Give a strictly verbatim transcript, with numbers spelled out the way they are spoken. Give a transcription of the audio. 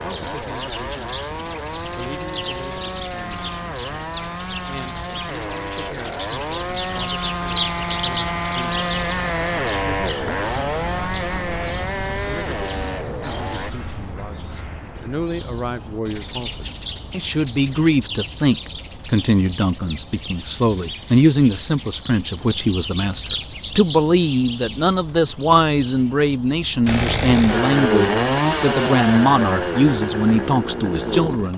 The newly arrived warriors halted. It should be grieved to think, continued Duncan, speaking slowly, and using the simplest French of which he was the master, to believe that none of this wise and brave nation understand the language that the Grand Monarch uses when he talks to his children.